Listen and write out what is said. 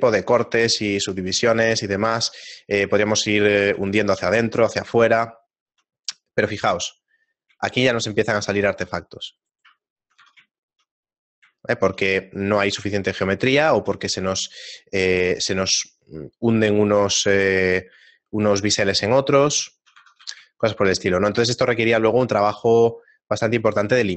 de cortes y subdivisiones y demás. Podríamos ir hundiendo hacia adentro, hacia afuera. Pero fijaos, aquí ya nos empiezan a salir artefactos. Porque no hay suficiente geometría o porque se nos hunden unos biseles en otros, cosas por el estilo, ¿no? Entonces esto requería luego un trabajo bastante importante de limpieza.